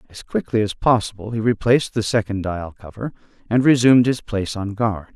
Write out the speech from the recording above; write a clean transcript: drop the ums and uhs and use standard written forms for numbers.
As quickly as possible, he replaced the second dial cover and resumed his place on guard.